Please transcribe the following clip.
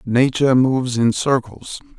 Nature moves in circles.